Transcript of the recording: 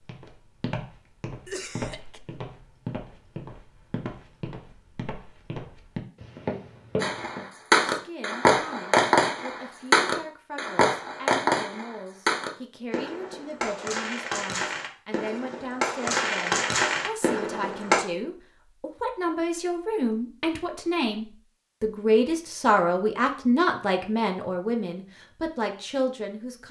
Skin tarnished with a few dark freckles and little moles. He carried her to the bedroom in his arms and then went downstairs again. I'll see what I can do. What number is your room, and what name? The greatest sorrow we act not like men or women, but like children whose